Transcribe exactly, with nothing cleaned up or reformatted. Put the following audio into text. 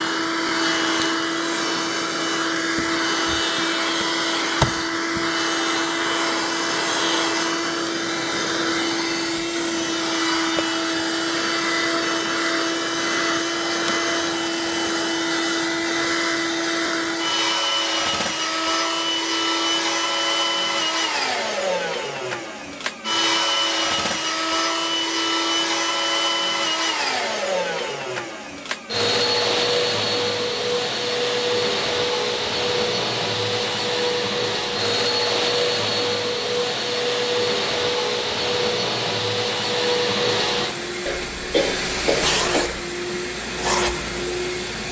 (no speech)